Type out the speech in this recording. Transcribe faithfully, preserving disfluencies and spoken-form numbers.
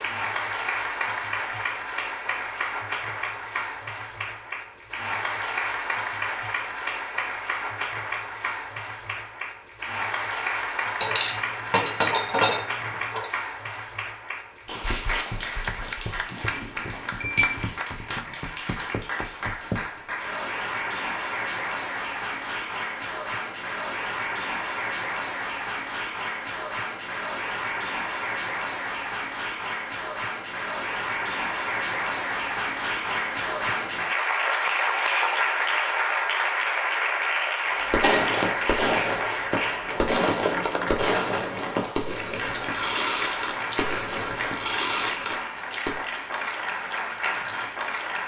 (no speech)